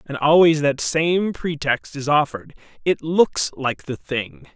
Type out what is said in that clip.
And always that same pretext is offered. It looks like the thing.